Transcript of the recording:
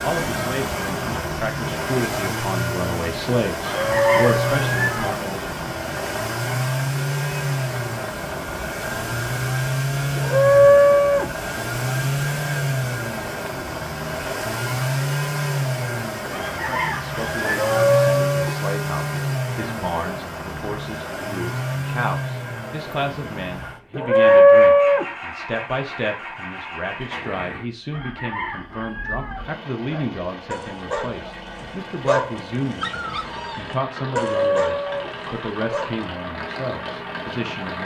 All of the slave trade practiced cruelty upon runaway slaves, or especially upon slave houses, his barns, the horses, mules, cows. This class of man, he began to drink, and step by step, in this rapid stride, he soon became a confirmed drunk. After the leading dogs had been replaced, Mr. Black resumed the chase and caught some of the runaways, but the rest came home themselves. Position